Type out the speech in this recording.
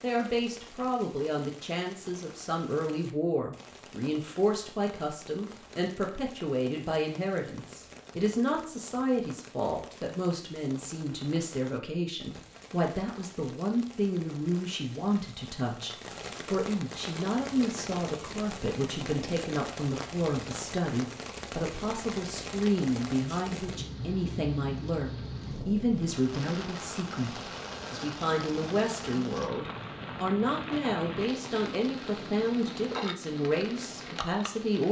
They are based probably on the chances of some early war, reinforced by custom and perpetuated by inheritance. It is not society's fault that most men seem to miss their vocation. Why, that was the one thing in the room she wanted to touch. For each, she not only saw the carpet which had been taken up from the floor of the study, but a possible screen behind which anything might lurk, even his redoubtable secret, as we find in the Western world, are not now based on any profound difference in race, capacity, or